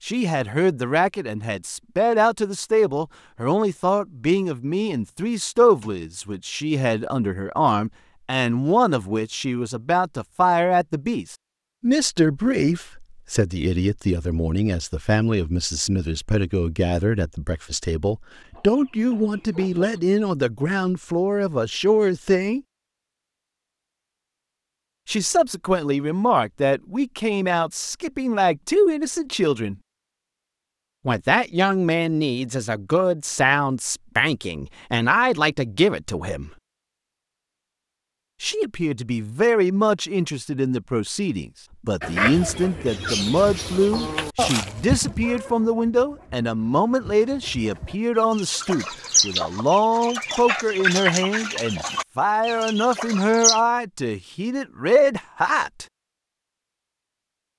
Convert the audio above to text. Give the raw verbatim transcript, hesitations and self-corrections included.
She had heard the racket and had sped out to the stable, her only thought being of me and three stove lids which she had under her arm, and one of which she was about to fire at the beast. "Mister Brief," said the idiot the other morning as the family of Missus Smithers Pedagog gathered at the breakfast table, "don't you want to be let in on the ground floor of a sure thing?" She subsequently remarked that we came out skipping like two innocent children. "What that young man needs is a good, sound spanking, and I'd like to give it to him." She appeared to be very much interested in the proceedings, but the instant that the mud flew, she disappeared from the window, and a moment later she appeared on the stoop with a long poker in her hand and fire enough in her eye to heat it red hot.